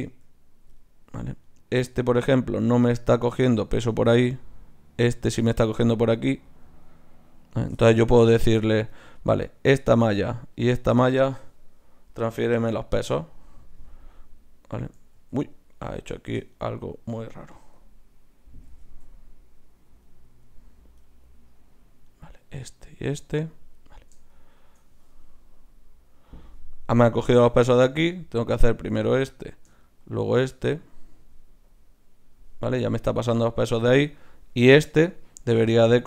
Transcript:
¿vale? Este, por ejemplo, no me está cogiendo peso por ahí. Este sí me está cogiendo por aquí. Entonces yo puedo decirle, vale, esta malla y esta malla, transfiéreme los pesos. ¿Vale? Uy, ha hecho aquí algo muy raro. Vale, este y este. Vale. Me ha cogido los pesos de aquí. Tengo que hacer primero este, luego este. ¿Vale? Ya me está pasando los pesos de ahí. Y este debería de